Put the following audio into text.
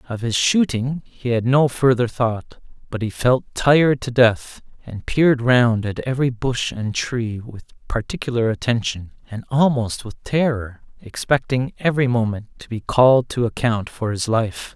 Of his shooting he had no further thought, but he felt tired to death, and peered round at every bush and tree with particular attention, and almost with terror, expecting every moment to be called to account for his life.